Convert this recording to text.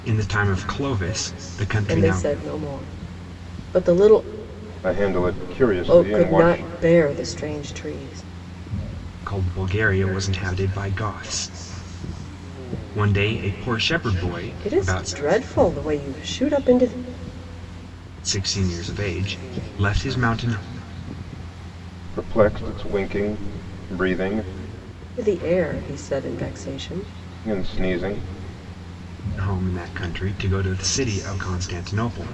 In the time of Clovis, the country and they said no more. But the little I handle it curiously could not bear the strange trees. Called Bulgaria was inhabited by Goths. One day, a poor shepherd boy, it is about dreadful the way you shoot up into 16 years of age, left his mountain. Perplexed, it's winking, breathing. The air, he said in vexation. And sneezing. Home in that country to go to the city of Constantinople.